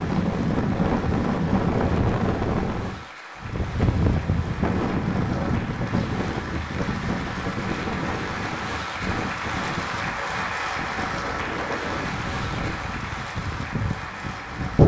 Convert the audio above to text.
(no speech)